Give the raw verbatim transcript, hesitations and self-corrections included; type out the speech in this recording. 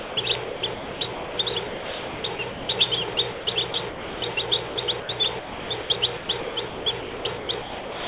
(no speech)